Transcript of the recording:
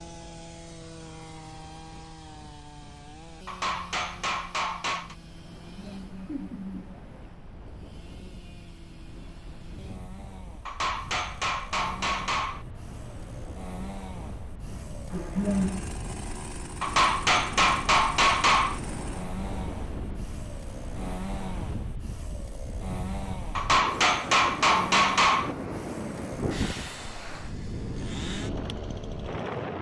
(no speech)